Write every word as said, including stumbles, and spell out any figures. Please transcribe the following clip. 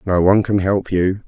No one can help you